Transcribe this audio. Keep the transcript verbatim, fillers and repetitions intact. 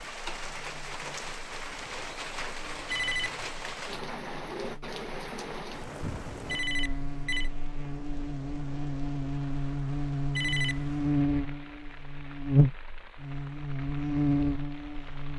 (no speech)